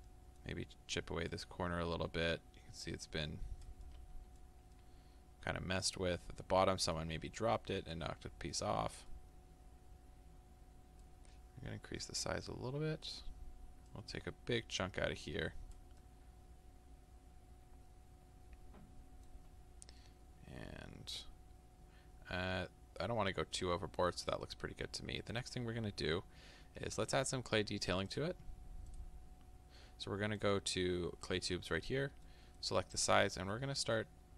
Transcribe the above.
maybe chip away this corner a little bit. You can see it's been kind of messed with. At the bottom, someone maybe dropped it and knocked a piece off. I'm going to increase the size a little bit. We'll take a big chunk out of here. And I don't want to go too overboard, so that looks pretty good to me. The next thing we're going to do is let's add some clay detailing to it. So we're going to go to clay tubes right here, select the size, and we're going to start